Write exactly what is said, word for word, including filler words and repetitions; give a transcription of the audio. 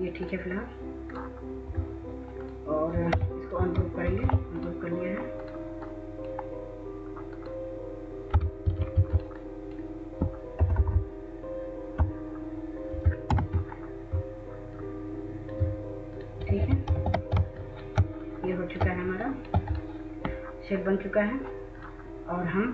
ये ठीक है फिलहाल। और इसको अनग्रुप करेंगे, अनग्रुप कर लिया है। ठीक है, ये हो चुका है, हमारा शेप बन चुका है। और हम